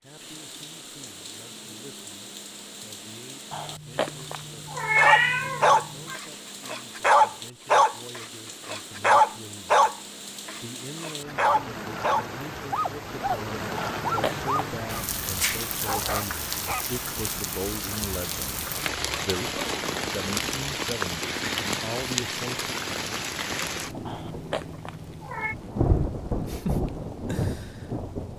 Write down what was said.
happiest thing to listen as the adventures no such things as adventurous voyages and cannot dream. The inland benefits of ancient Yucatan were so vast and so wondrous. It was the Golden Legend, built 1770, and all the essentials.